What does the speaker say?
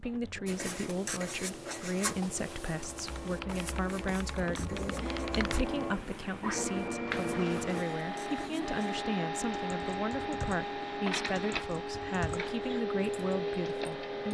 Keeping the trees of the old orchard free of insect pests, working in Farmer Brown's garden, and picking up the countless seeds of weeds everywhere, he began to understand something of the wonderful part these feathered folks had in keeping the great world beautiful.